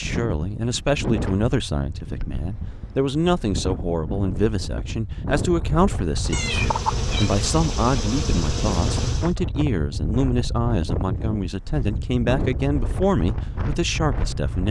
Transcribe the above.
Surely, and especially to another scientific man, there was nothing so horrible in vivisection as to account for this secrecy, and by some odd leap in my thoughts, pointed ears and luminous eyes of Montgomery's attendant came back again before me with the sharpest definition.